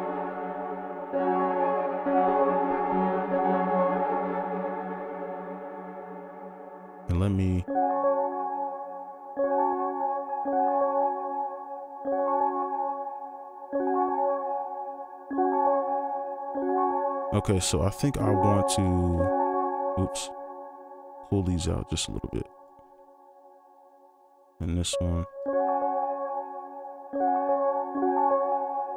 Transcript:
And let me okay, so I think I want to pull these out just a little bit. And this one.